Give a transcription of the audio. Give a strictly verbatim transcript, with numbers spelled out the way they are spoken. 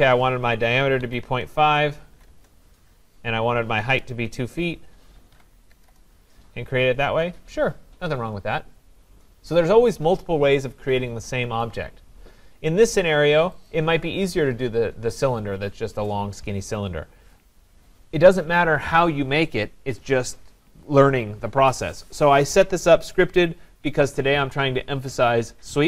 Okay, I wanted my diameter to be zero point five, and I wanted my height to be two feet, and create it that way. Sure, nothing wrong with that. So there's always multiple ways of creating the same object. In this scenario, it might be easier to do the, the cylinder that's just a long, skinny cylinder. It doesn't matter how you make it, it's just learning the process. So I set this up scripted because today I'm trying to emphasize sweep.